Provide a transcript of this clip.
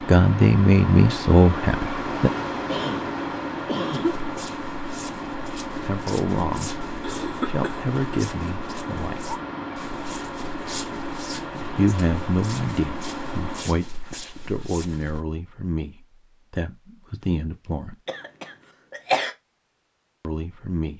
God, they made me so happy. Temporal wrong shall ever give me the light. You have no idea how quite extraordinarily for me. That was the end of Florence. For me.